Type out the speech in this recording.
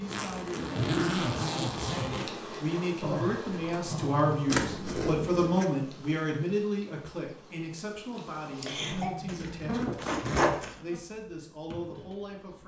We may convert the mass to our views, but for the moment we are admittedly a clique, an exceptional body with penalties attached to us. They said this although the whole life of